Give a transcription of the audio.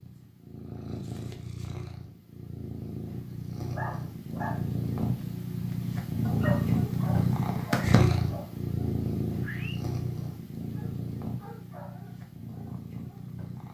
(no speech)